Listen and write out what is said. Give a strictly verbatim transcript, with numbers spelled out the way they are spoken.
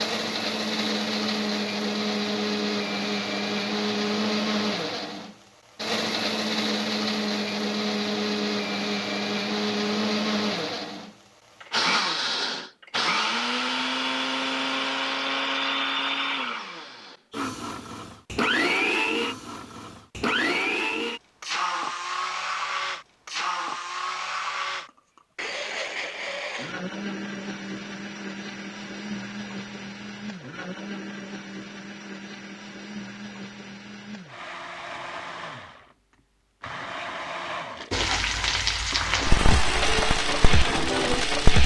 (no speech)